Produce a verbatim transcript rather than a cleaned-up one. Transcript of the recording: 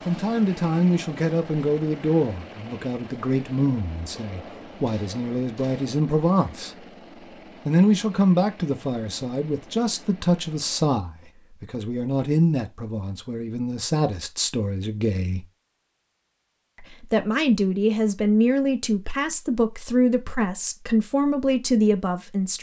From time to time we shall get up and go to the door and look out at the great moon and say, "Why, it is nearly as bright as in Provence." And then we shall come back to the fireside with just the touch of a sigh, because we are not in that Provence where even the saddest stories are gay. That my duty has been merely to pass the book through the press conformably to the above instructions.